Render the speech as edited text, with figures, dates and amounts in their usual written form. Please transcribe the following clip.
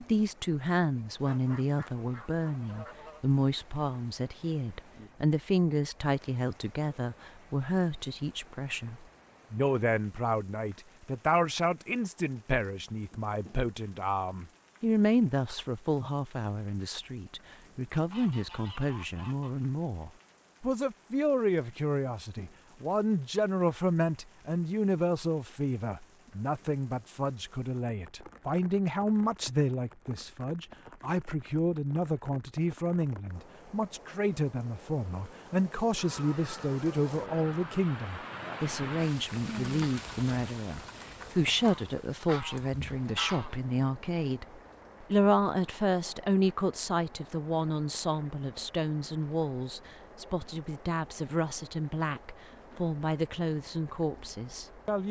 These two hands, one in the other, were burning, the moist palms adhered, and the fingers, tightly held together, were hurt at each pressure. Know then, proud knight, that thou shalt instant perish 'neath my potent arm. He remained thus for a full half-hour in the street, recovering his composure more and more. 'Twas a fury of curiosity, one general ferment and universal fever. Nothing but fudge could allay it. Finding how much they liked this fudge, I procured another quantity from England, much greater than the former, and cautiously bestowed it over all the kingdom. This arrangement relieved the murderer, who shuddered at the thought of entering the shop in the arcade. Laurent at first only caught sight of the one ensemble of stones and walls, spotted with dabs of russet and black, formed by the clothes and corpses.